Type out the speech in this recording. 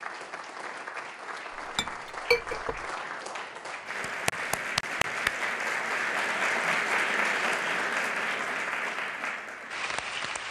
(no speech)